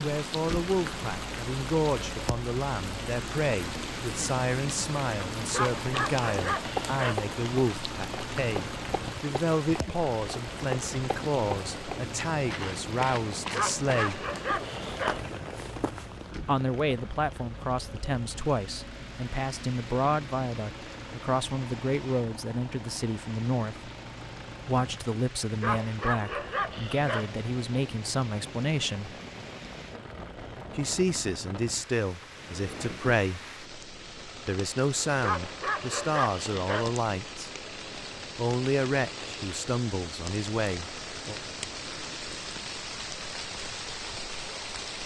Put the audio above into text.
Wherefore a wolf pack having gorged upon the lamb, their prey, with siren smile and serpent guile, I make the wolf pack pay. With velvet paws and flensing claws, a tigress roused to slay. On their way, the platform crossed the Thames twice, and passed in the broad viaduct across one of the great roads that entered the city from the north, watched the lips of the man in black, and gathered that he was making some explanation. He ceases and is still, as if to pray. There is no sound, the stars are all alight. Only a wretch who stumbles on his way.